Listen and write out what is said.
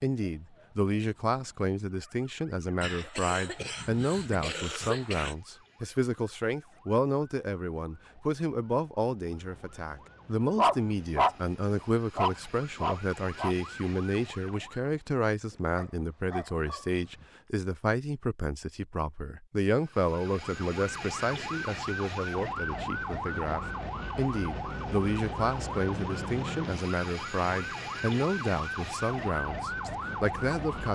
Indeed, the leisure class claims the distinction as a matter of pride, and no doubt with some grounds. His physical strength, well known to everyone, put him above all danger of attack. The most immediate and unequivocal expression of that archaic human nature which characterizes man in the predatory stage is the fighting propensity proper. The young fellow looked at Modeste precisely as he would have looked at a cheap lithograph. Indeed, the leisure class claims the distinction as a matter of pride, and no doubt with some grounds, like that of